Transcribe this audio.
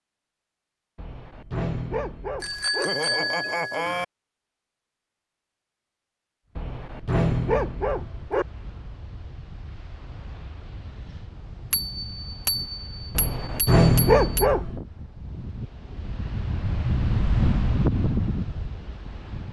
(no speech)